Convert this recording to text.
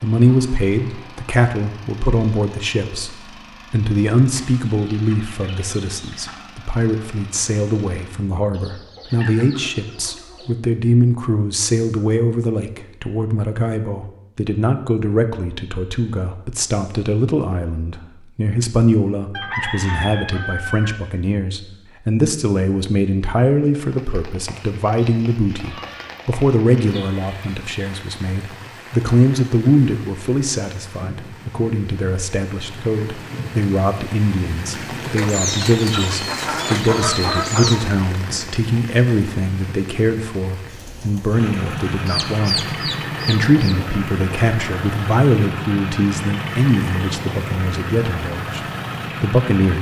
The money was paid, the cattle were put on board the ships, and to the unspeakable relief of the citizens, the pirate fleet sailed away from the harbor. Now the 8 ships, with their demon crews, sailed away over the lake toward Maracaibo. They did not go directly to Tortuga, but stopped at a little island near Hispaniola, which was inhabited by French buccaneers, and this delay was made entirely for the purpose of dividing the booty. Before the regular allotment of shares was made, the claims of the wounded were fully satisfied according to their established code. They robbed Indians, they robbed villages, they devastated little towns, taking everything that they cared for and burning what they did not want, and treating the people they captured with viler cruelties than any in which the buccaneers had yet indulged. The buccaneers